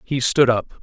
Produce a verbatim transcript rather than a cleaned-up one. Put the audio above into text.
He stood up.